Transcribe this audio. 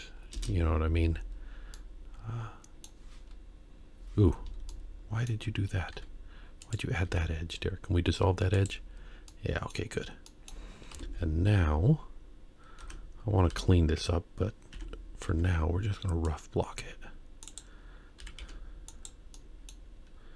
You know what I mean? Ooh, why did you do that? Why'd you add that edge there? Can we dissolve that edge? Yeah, okay, good. And now, I want to clean this up, but for now, we're just going to rough block it.